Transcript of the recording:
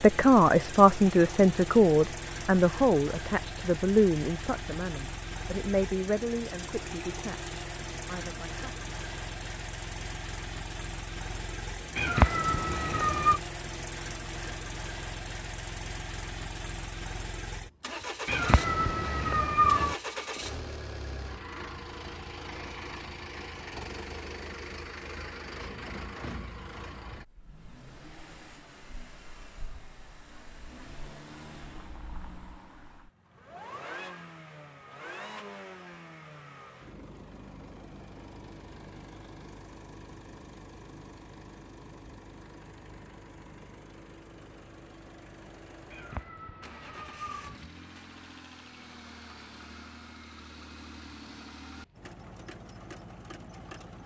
The car is fastened to the centre cord and the hole attached to the balloon in such a manner that it may be readily and quickly detached, either by cutting.